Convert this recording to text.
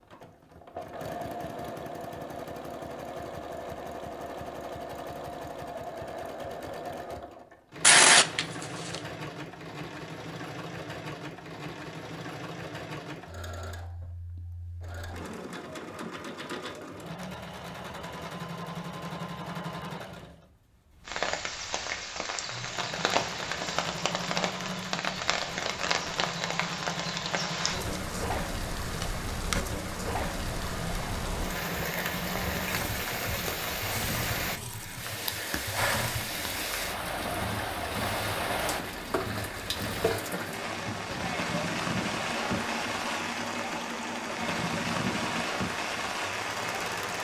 (no speech)